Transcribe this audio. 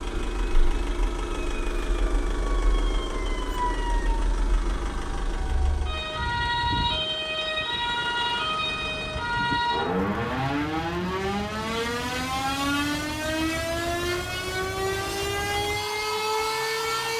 (no speech)